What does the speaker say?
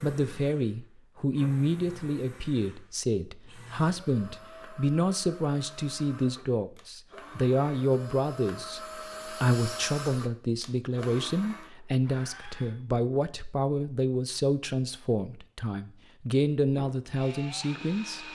But the fairy, who immediately appeared, said, "Husband, be not surprised to see these dogs. They are your brothers." I was troubled at this declaration and asked her by what power they were so transformed. Time. Gained another 1,000 sequins.